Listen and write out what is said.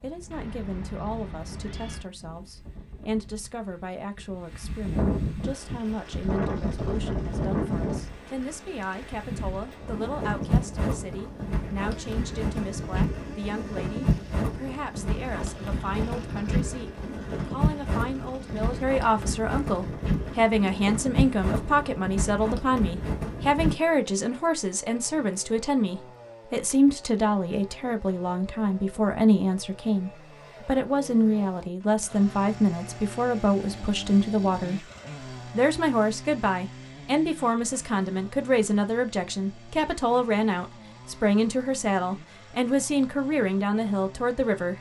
It is not given to all of us to test ourselves and discover by actual experiment just how much a mental resolution has done for us. Can this be I, Capitola, the little outcast of the city, now changed into Miss Black, the young lady, or perhaps the heiress of a fine old country seat, calling a fine old military officer uncle, having a handsome income of pocket money settled upon me, having carriages and horses and servants to attend me? It seemed to Dolly a terribly long time before any answer came, but it was in reality less than 5 minutes before a boat was pushed into the water. "There's my horse, goodbye." And before Mrs. Condiment could raise another objection, Capitola ran out, sprang into her saddle, and was seen careering down the hill toward the river,